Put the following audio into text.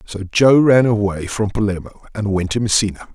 So Joe ran away from Palermo and went to Messina.